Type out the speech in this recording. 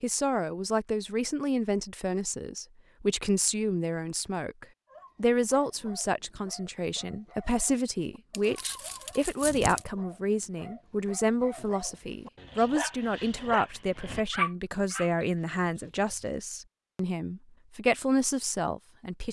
His sorrow was like those recently invented furnaces, which consume their own smoke. There results from such concentration a passivity which, if it were the outcome of reasoning, would resemble philosophy. Robbers do not interrupt their profession because they are in the hands of justice. In him, forgetfulness of self and pity